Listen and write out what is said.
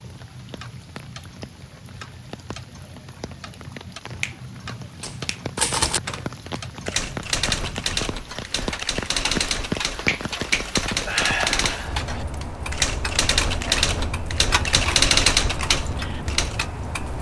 (no speech)